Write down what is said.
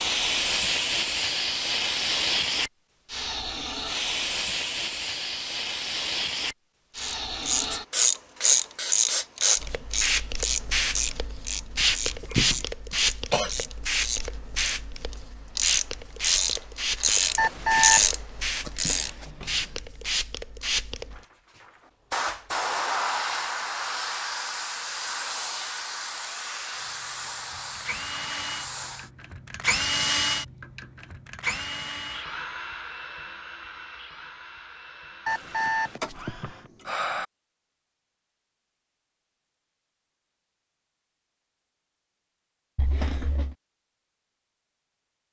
(no speech)